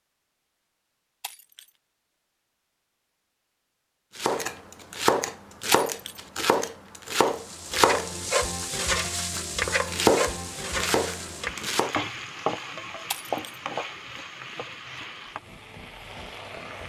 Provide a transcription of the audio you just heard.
(no speech)